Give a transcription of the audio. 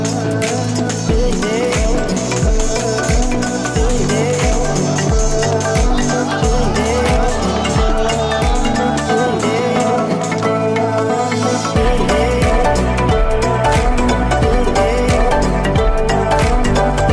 (no speech)